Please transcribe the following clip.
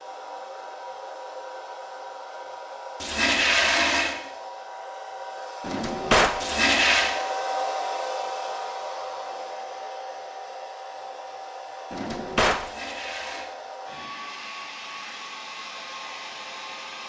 (no speech)